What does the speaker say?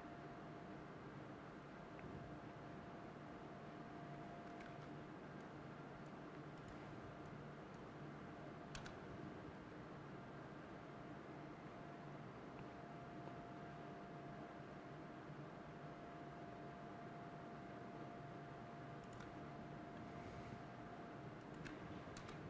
(no speech)